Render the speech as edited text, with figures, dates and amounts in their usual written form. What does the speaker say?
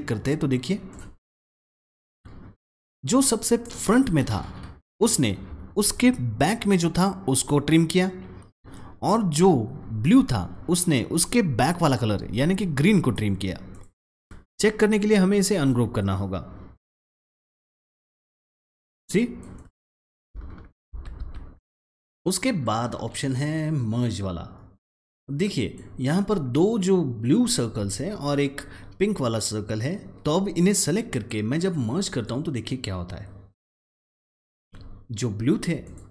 करते हैं तो देखिए जो सबसे फ्रंट में था उसने उसके बैक में जो था उसको ट्रिम किया, और जो ब्लू था उसने उसके बैक वाला कलर यानी कि ग्रीन को ट्रिम किया। चेक करने के लिए हमें इसे अनग्रुप करना होगा। सी, उसके बाद ऑप्शन है मर्ज वाला। देखिए यहाँ पर दो जो ब्लू सर्कल्स हैं और एक पिंक वाला सर्कल है, तो अब इन्हें सेलेक्ट करके मैं जब मर्ज करता हूं तो देखिए क्या होता है। जो ब्लू थे